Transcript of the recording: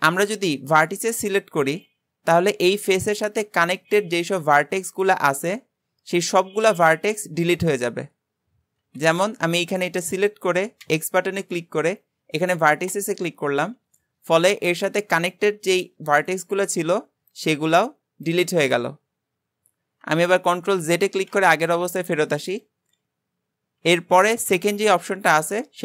আমরা যদি vertices select করি তাহলে এই ফেসের সাথে কানেক্টেড যেসব ভার্টেক্সগুলো আছে সেই সবগুলা ভার্টেক্স ডিলিট হয়ে যাবে। যেমন আমি এখানে এটা সিলেক্ট করে এক্স বাটনে ক্লিক করে এখানে ভার্টিসেসে ক্লিক করলাম, ফলে এর সাথে কানেক্টেড যেই ভার্টেক্সগুলো ছিল সেগুলাও ডিলিট হয়ে গেল। আমি এবার কন্ট্রোল জেডে ক্লিক করে আগের অবস্থায় ফেরত আসি। এরপরে সেকেন্ড যে অপশনটা আছে